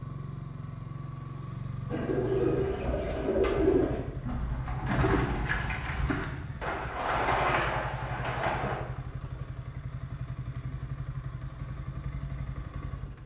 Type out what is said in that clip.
(no speech)